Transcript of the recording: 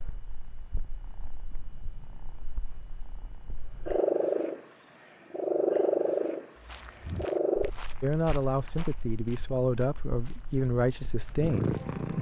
Dare not allow sympathy to be swallowed up, or even righteous disdain.